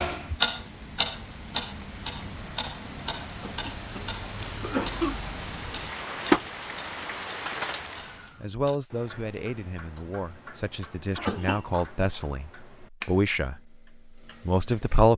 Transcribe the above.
as well as those who had aided him in the war, such as the district now called Thessaly, Boeotia. Most of the